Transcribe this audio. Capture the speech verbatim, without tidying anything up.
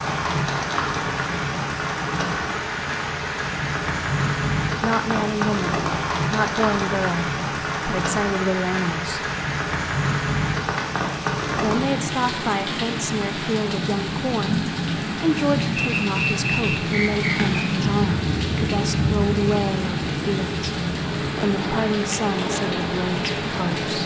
Not man and woman, not boy and girl, but excited little animals. When they had stopped by a fence near a field of young corn, and George had taken off his coat and laid him on his arm, the dust rolled away over the fields, and the parting sun set the blaze of colors.